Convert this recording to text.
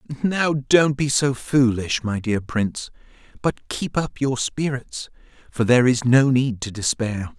"Now don't be so foolish, my dear Prince, but keep up your spirits, for there is no need to despair.